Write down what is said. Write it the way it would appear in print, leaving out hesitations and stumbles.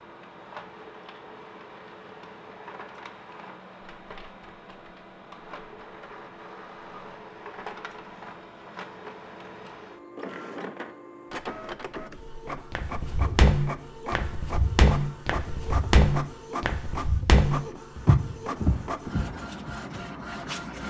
(no speech)